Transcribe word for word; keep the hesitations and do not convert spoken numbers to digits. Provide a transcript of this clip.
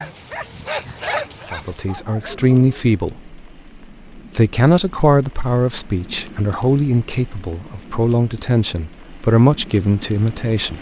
faculties are extremely feeble. They cannot acquire the power of speech and are wholly incapable of prolonged attention, but are much given to imitation.